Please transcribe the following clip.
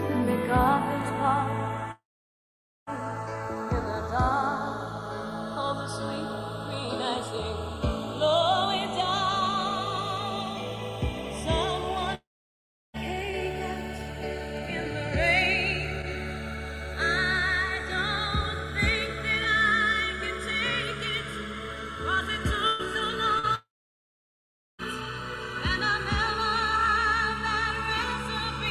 (no speech)